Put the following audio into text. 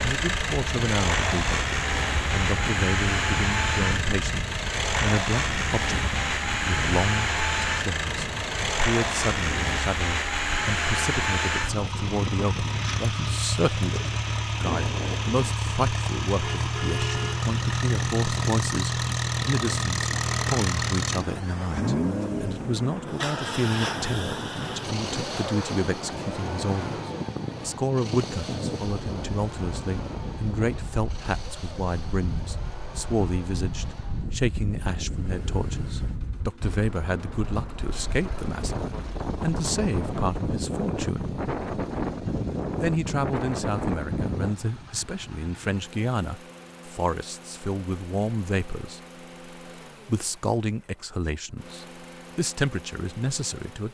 a good quarter of an hour to do that, and Dr. Weber was beginning to grow impatient when a black object with long claws appeared suddenly in the shadow and precipitated itself toward the ogre. "That is certainly, Gaia, the most frightful work of creation." One could hear hoarse voices in the distance calling to each other in the night, and it was not without a feeling of terror that he took the duty of executing his orders. A score of woodcutters followed him tumultuously in great felt hats with wide brims, swarthy-visaged, shaking the ash from their torches. Dr. Weber had the good luck to escape the massacre and to save part of his fortune. Then he traveled in South America, and especially in French Guiana, forests filled with warm vapors, with scalding exhalations. This temperature is necessary to a